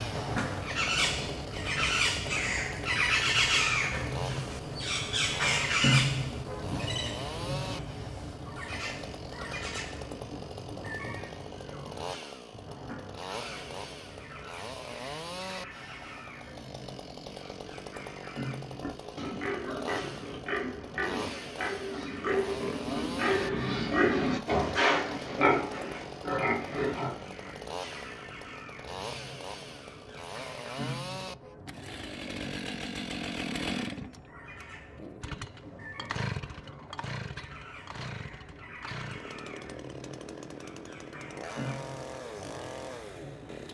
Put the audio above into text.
(no speech)